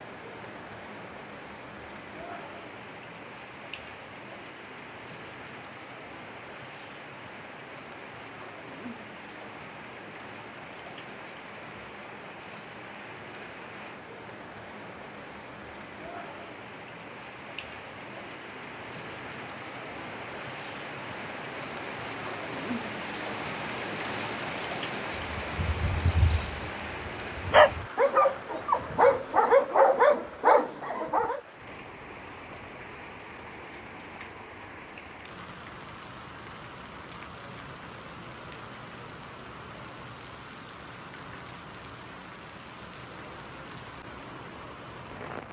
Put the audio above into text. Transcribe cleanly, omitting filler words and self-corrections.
(no speech)